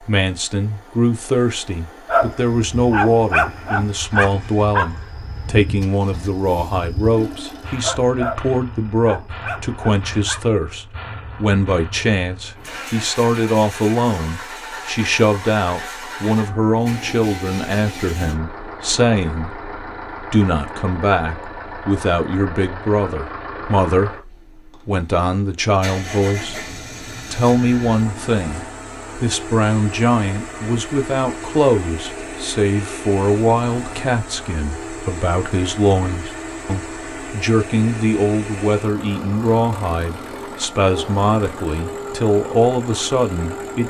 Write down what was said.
Manston grew thirsty, but there was no water in the small dwelling. Taking one of the rawhide ropes, he started toward the brook to quench his thirst. When by chance he started off alone, she shoved out one of her own children after him, saying, "Do not come back without your big brother." "Mother," went on the child voice, "tell me one thing. This brown giant was without clothes save for a wild catskin about his loins." Jerking the old weather-eaten rawhide spasmodically till all of a sudden it